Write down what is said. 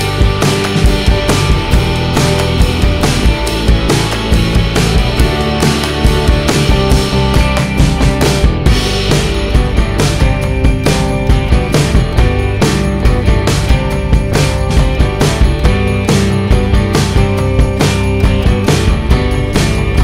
(no speech)